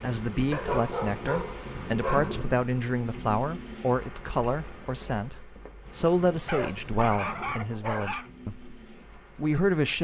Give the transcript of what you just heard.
As the bee collects nectar, and departs without injuring the flower, or its colour or scent, so let a sage dwell in his village. We heard of a